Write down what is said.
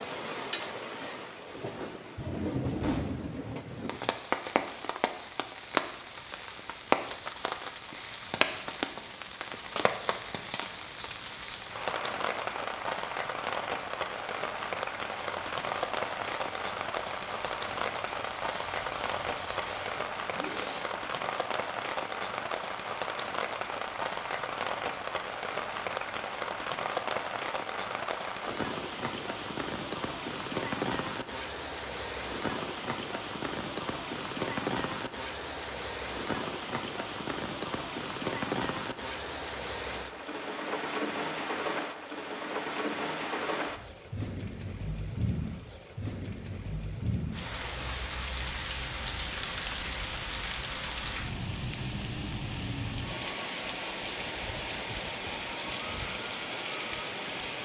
(no speech)